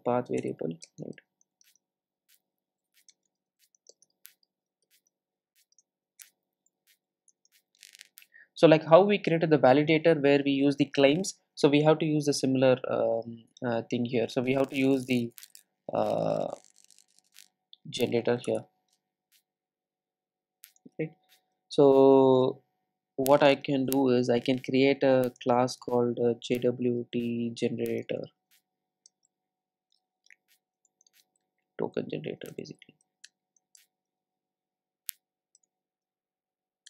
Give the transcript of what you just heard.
path variable, right? So like how we created the validator where we use the claims, so we have to use the similar thing here. So we have to use the generator here, right? So what I can do is I can create a class called JWT generator, token generator basically.